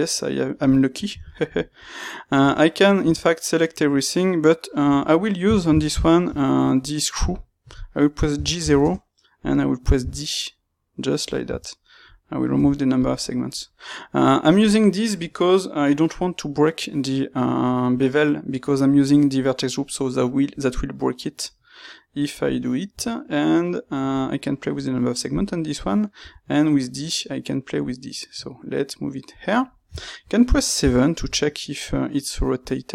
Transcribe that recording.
Yes, I'm lucky. I can in fact select everything, but I will use on this one the screw. I will press G0 and I will press D, just like that. I will remove the number of segments. I'm using this because I don't want to break the bevel, because I'm using the vertex group, so that will break it if I do it. And I can play with the number of segments on this one, and with this I can play with this. So let's move it here. You can press 7 to check if it's rotated.